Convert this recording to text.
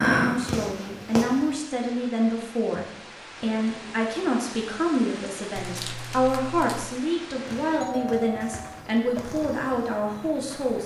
Now slowly, and now more steadily than before. And I cannot speak calmly of this event. Our hearts leaped wildly within us, and we poured out our whole souls